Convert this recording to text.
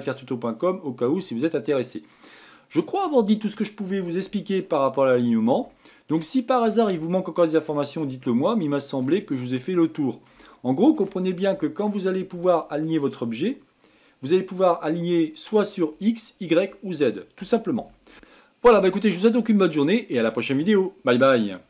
faretuto.com au cas où si vous êtes intéressé. Je crois avoir dit tout ce que je pouvais vous expliquer par rapport à l'alignement. Donc si par hasard il vous manque encore des informations, dites-le moi, mais il m'a semblé que je vous ai fait le tour. En gros, comprenez bien que quand vous allez pouvoir aligner votre objet, vous allez pouvoir aligner soit sur X, Y ou Z, tout simplement. Voilà, bah écoutez, je vous souhaite donc une bonne journée et à la prochaine vidéo. Bye bye.